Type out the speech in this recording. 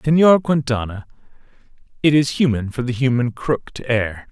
Señor Quintana, it is human for the human crook to err.